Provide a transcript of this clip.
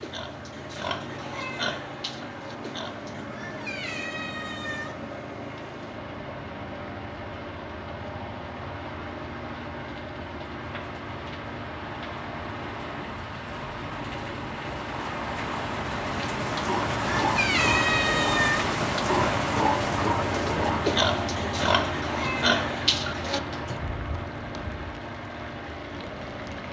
(no speech)